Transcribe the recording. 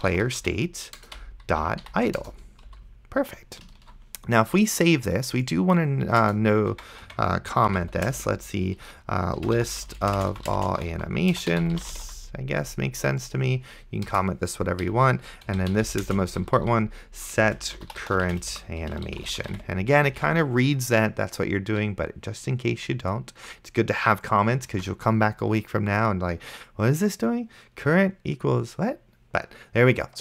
player state dot idle. Perfect. Now, if we save this, we do want to comment this. Let's see, list of all animations, I guess makes sense to me. You can comment this whatever you want. And then this is the most important one, set current animation. And again, it kind of reads that that's what you're doing, but just in case you don't, it's good to have comments because you'll come back a week from now and like, what is this doing? Current equals what? But there we go.